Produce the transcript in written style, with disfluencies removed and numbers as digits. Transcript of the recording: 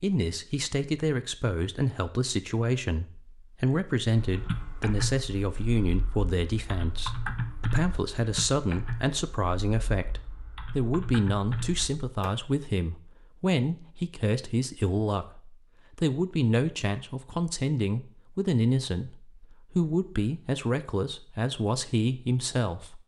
In this, he stated their exposed and helpless situation, and represented the necessity of union for their defence. The pamphlets had a sudden and surprising effect. There would be none to sympathise with him when he cursed his ill luck. There would be no chance of contending with an innocent who would be as reckless as was he himself.